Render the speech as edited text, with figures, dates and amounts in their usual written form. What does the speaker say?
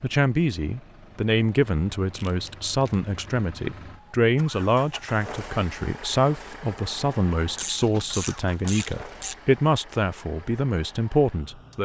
The Chambezi, the name given to its most southern extremity, drains a large tract of country south of the southernmost source of the Tanganyika. It must therefore be the most important.